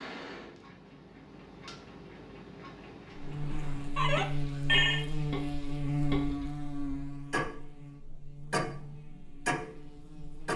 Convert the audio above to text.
(no speech)